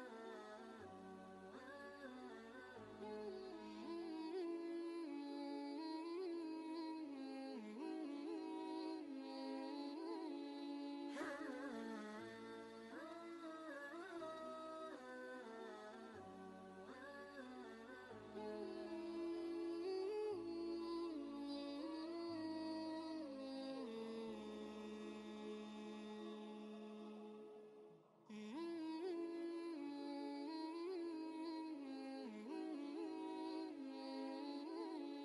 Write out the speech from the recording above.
(no speech)